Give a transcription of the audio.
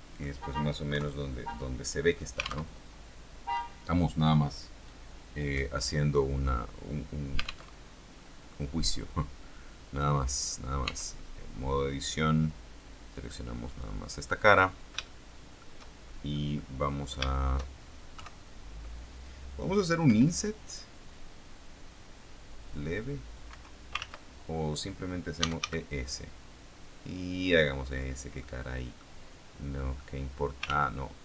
y después más o menos donde se ve que está, ¿no? Estamos nada más haciendo un juicio, nada más. En modo edición seleccionamos nada más esta cara y vamos a hacer un inset leve, o simplemente hacemos ES y hagamos ES. ¿Qué cara ahí? No, ¿qué importa? Ah, no,